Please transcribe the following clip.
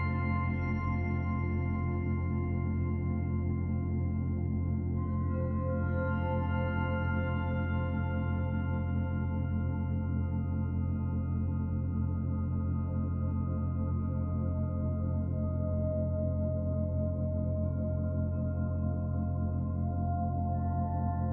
(no speech)